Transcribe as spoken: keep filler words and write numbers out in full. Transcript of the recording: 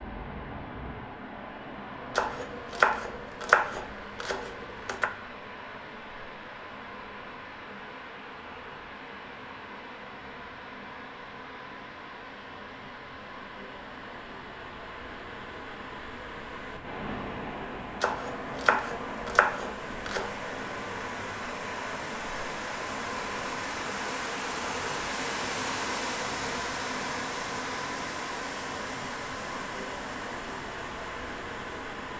(no speech)